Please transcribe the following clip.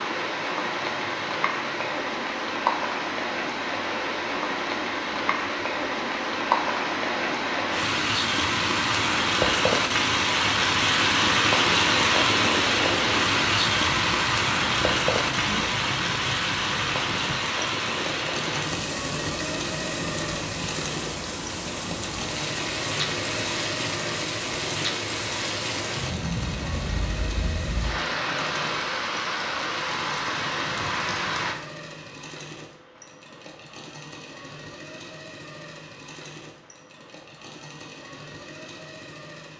(no speech)